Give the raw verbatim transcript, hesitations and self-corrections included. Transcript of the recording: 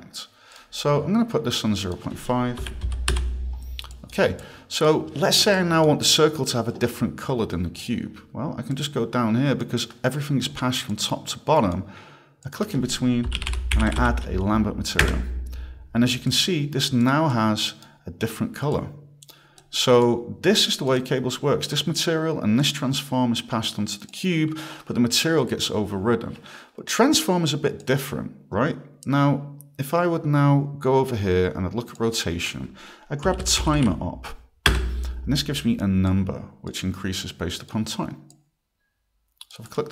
So I'm going to put this on zero point five. Okay, so let's say I now want the circle to have a different color than the cube. Well, I can just go down here because everything is patched from top to bottom. I click in between and I add a Lambert material. And as you can see, this now has a different color. So this is the way Cables works. This material and this transform is passed onto the cube, but the material gets overridden. But transform is a bit different, right? Now, if I would now go over here and I'd look at rotation, I grab a timer up, and this gives me a number which increases based upon time. So if I click